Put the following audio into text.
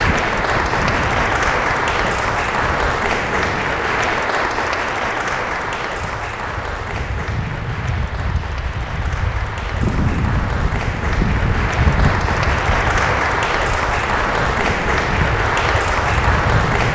(no speech)